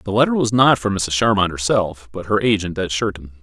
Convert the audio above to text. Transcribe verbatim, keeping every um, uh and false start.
The letter was not from Missus Sharmont herself, but her agent at Shurton.